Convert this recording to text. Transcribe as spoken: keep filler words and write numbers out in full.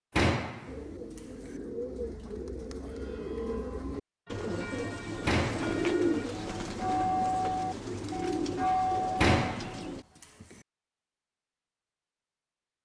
(no speech)